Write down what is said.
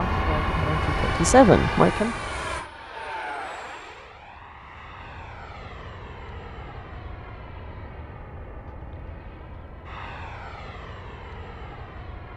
1927, Markham.